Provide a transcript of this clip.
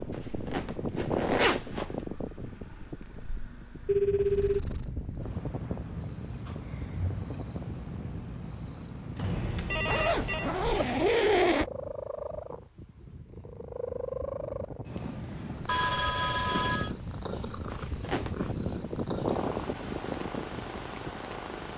(no speech)